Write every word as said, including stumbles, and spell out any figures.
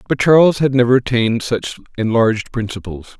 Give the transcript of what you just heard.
But Charles had never attained such enlarged principles.